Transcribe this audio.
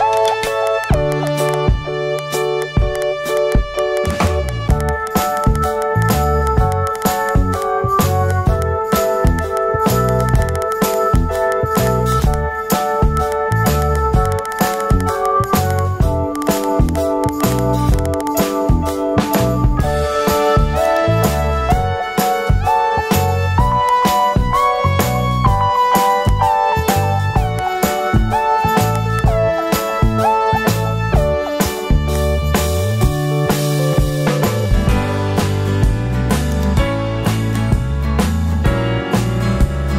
(no speech)